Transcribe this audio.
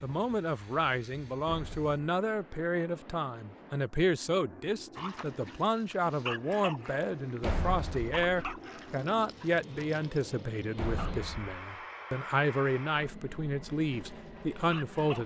The moment of rising belongs to another period of time, and appears so distant that the plunge out of a warm bed into the frosty air cannot yet be anticipated with dismay. An ivory knife between its leaves, the unfolded